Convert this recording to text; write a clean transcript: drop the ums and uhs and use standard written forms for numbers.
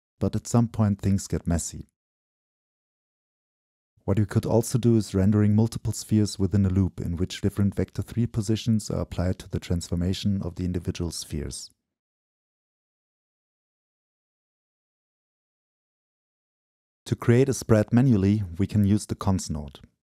but at some point things get messy. What you could also do is rendering multiple spheres within a loop in which different vector 3 positions are applied to the transformation of the individual spheres. To create a spread manually, we can use the cons node.